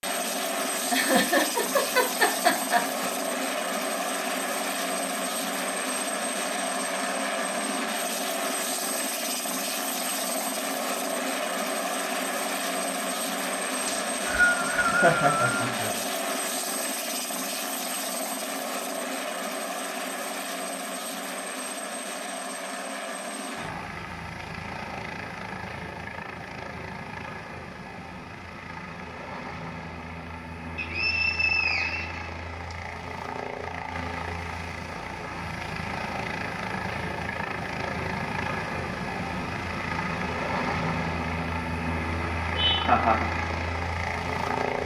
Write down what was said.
Haha.